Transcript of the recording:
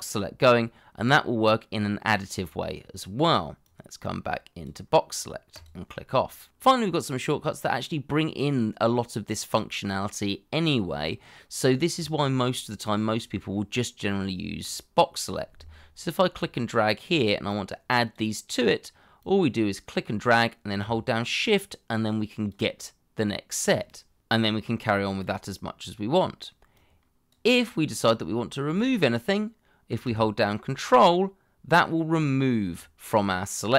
box select going, and that will work in an additive way as well. Let's come back into box select and click off. Finally, we've got some shortcuts that actually bring in a lot of this functionality anyway. So this is why most of the time, most people will just generally use box select. So if I click and drag here and I want to add these to it, all we do is click and drag and then hold down Shift, and then we can get the next set. And then we can carry on with that as much as we want. If we decide that we want to remove anything, if we hold down Control, that will remove from our selection.